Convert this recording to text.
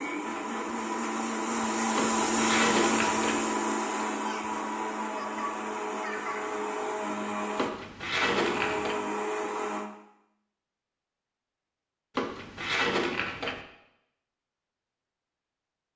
(no speech)